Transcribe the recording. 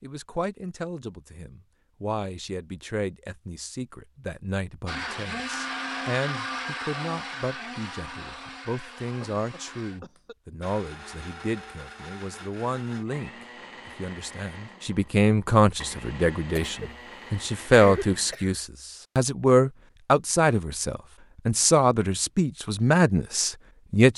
It was quite intelligible to him why she had betrayed Ethne's secret that night upon the terrace, and he could not but be gentle with her. Both things are true. The knowledge that he did kill Ethne was the one link, if you understand. She became conscious of her degradation, and she fell to excuses, as it were, outside of herself, and saw that her speech was madness. Yet